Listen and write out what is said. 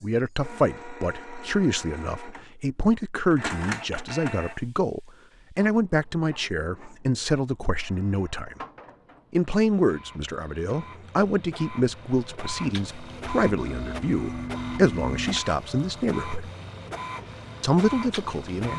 We had a tough fight, but, curiously enough, a point occurred to me just as I got up to go, and I went back to my chair and settled the question in no time. In plain words, Mr. Armadale, I want to keep Miss Gwilt's proceedings privately under view, as long as she stops in this neighborhood. Some little difficulty in